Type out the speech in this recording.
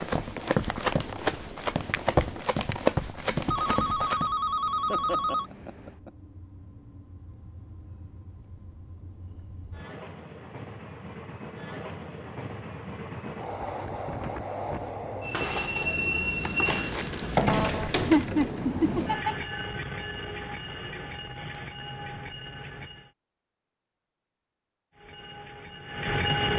(no speech)